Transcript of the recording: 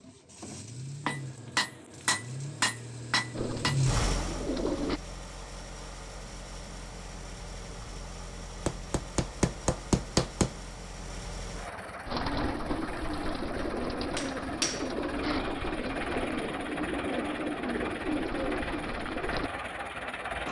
(no speech)